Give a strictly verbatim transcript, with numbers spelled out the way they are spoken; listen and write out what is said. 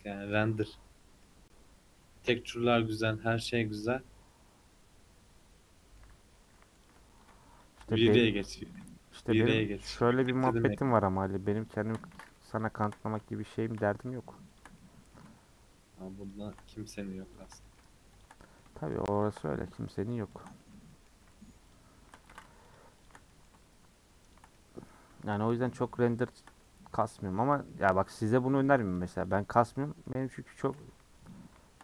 yani render. Texture'lar güzel, her şey güzel. İşte V'ye geç. İşte benim geç. Şöyle bir muhabbetim var ama Ali, benim kendim sana kanıtlamak gibi şeyim derdim yok. Ha, bunda kimsenin yok aslında. Tabii orası öyle, kimsenin yok. Yani o yüzden çok render kasmıyorum ama ya bak size bunu önermiyorum mesela. Ben kasmıyorum. Benim çünkü çok